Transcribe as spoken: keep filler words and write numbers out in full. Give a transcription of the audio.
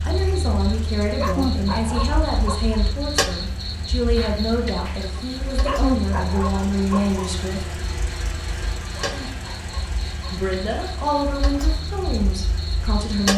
Under his arm, he carried a book, and as he held out his hand towards her, Julie had no doubt that he was the owner of the wandering manuscript. Brenda? Oliver Wendell Holmes, prompted her